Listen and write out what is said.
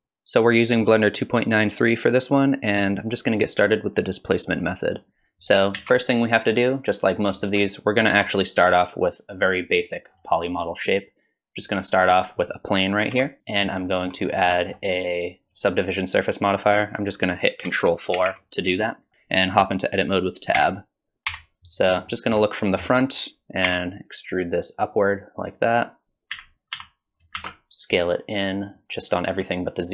So we're using Blender 2.93 for this one, and I'm just going to get started with the displacement method. So first thing we have to do, just like most of these, we're going to actually start off with a very basic poly model shape. I'm just going to start off with a plane right here, and I'm going to add a subdivision surface modifier. I'm just going to hit Control-4 to do that, and hop into edit mode with Tab. So I'm just going to look from the front and extrude this upward like that. Scale it in just on everything but the Z